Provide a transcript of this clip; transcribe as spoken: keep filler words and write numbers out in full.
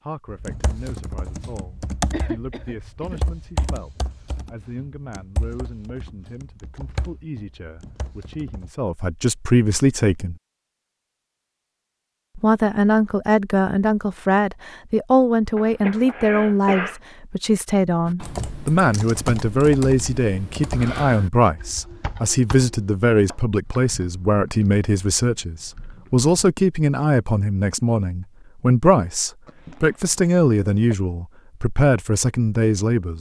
Harker affected no surprise at all. He looked at the astonishment he felt as the younger man rose and motioned him to the comfortable easy chair which he himself had just previously taken. Mother and Uncle Edgar and Uncle Fred, they all went away and lived their own lives, but she stayed on. The man who had spent a very lazy day in keeping an eye on Bryce, as he visited the various public places whereat he made his researches, was also keeping an eye upon him next morning, when Bryce, breakfasting earlier than usual, prepared for a second day's labours.